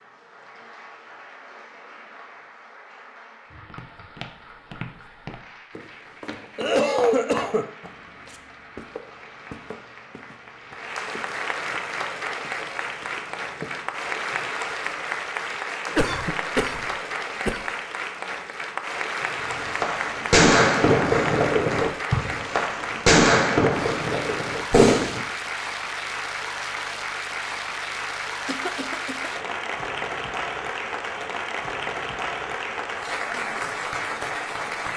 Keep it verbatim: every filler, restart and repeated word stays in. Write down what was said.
(no speech)